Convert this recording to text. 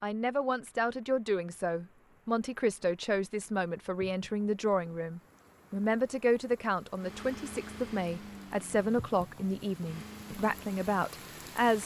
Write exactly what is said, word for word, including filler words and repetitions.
I never once doubted your doing so. Monte Cristo chose this moment for re-entering the drawing room. Remember to go to the Count on the twenty-sixth of May at seven o'clock in the evening, rattling about, as